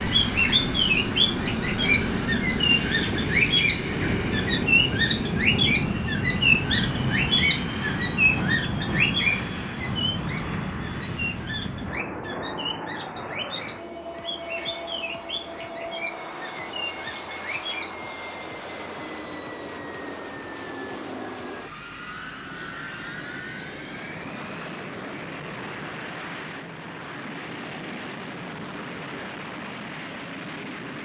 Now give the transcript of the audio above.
(no speech)